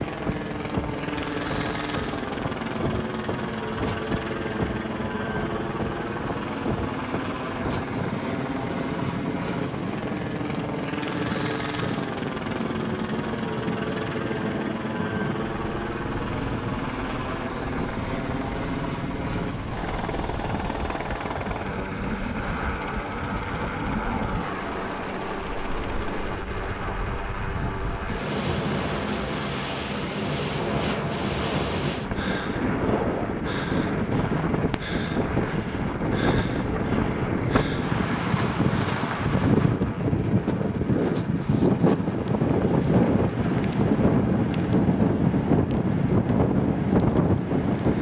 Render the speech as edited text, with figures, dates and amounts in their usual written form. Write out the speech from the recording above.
(no speech)